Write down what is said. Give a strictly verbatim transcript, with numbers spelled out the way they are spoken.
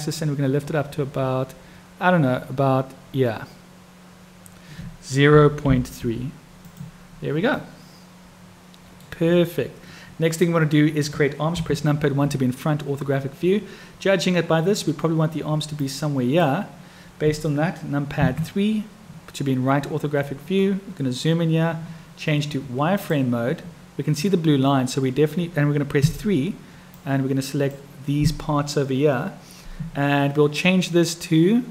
and we're going to lift it up to about, I don't know, about, yeah, zero point three. There we go. Perfect. Next thing we want to do is create arms. Press numpad one to be in front orthographic view. Judging it by this, we probably want the arms to be somewhere here. Based on that, numpad three to be in right orthographic view. We're going to zoom in here, change to wireframe mode. We can see the blue line, so we definitely, and we're going to press three, and we're going to select these parts over here, and we'll change this to